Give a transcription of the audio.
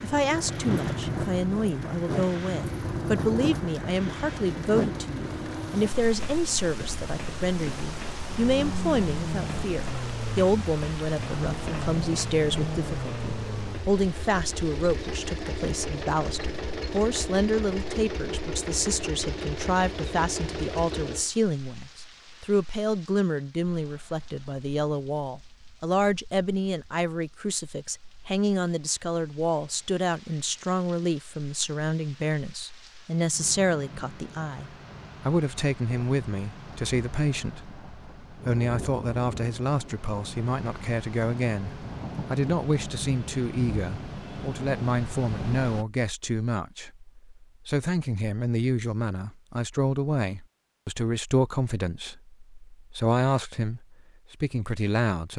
If I ask too much, if I annoy you, I will go away. But believe me, I am heartily devoted to you, and if there is any service that I could render you, you may employ me without fear." The old woman went up the rough and clumsy stairs with difficulty, holding fast to a rope which took the place of a baluster. 4 slender little tapers, which the sisters had contrived to fasten to the altar with sealing wax, threw a pale glimmer dimly reflected by the yellow wall. A large ebony and ivory crucifix hanging on the discolored wall stood out in strong relief from the surrounding bareness, and necessarily caught the eye. I would have taken him with me to see the patient, only I thought that after his last repulse he might not care to go again. I did not wish to seem too eager, or to let my informant know or guess too much. So thanking him in the usual manner, I strolled away, to restore confidence. So I asked him, speaking pretty loud,